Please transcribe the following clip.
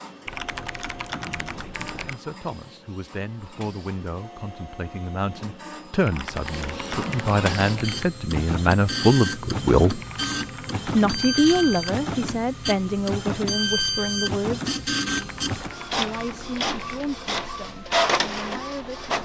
And Sir Thomas, who was then before the window contemplating the mountain, turned suddenly, took me by the hand, and said to me in a manner full of goodwill, "Not even your lover?" he said, bending over her and whispering the words. Her eyes seemed to be drawn to the stone, and the fire of it